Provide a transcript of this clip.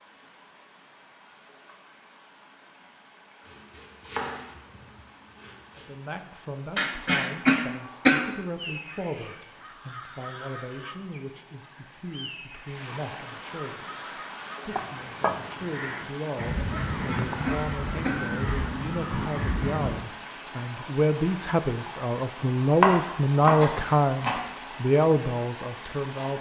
The neck from that height bends considerably forward, implying elevation which is diffuse between the neck and shoulders. Thickness of the shoulders below either 1 or 0 will be part of the eye, and where these habits are of the lowest menile kind, the elbows are turned outward.